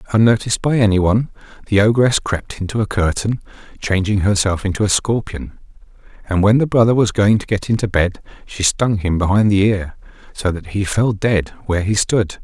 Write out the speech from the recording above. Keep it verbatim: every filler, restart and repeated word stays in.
Unnoticed by anyone, the ogress crept into a curtain, changing herself into a scorpion, and when the brother was going to get into bed, she stung him behind the ear, so that he fell dead where he stood.